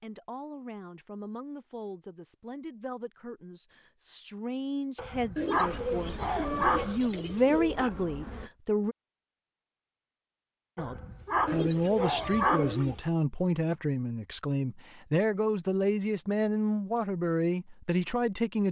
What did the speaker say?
and all around, from among the folds of the splendid velvet curtains, strange heads broke forth, a few very ugly, having all the street boys in the town point after him and exclaim, "There goes the laziest man in Waterbury," that he tried taking a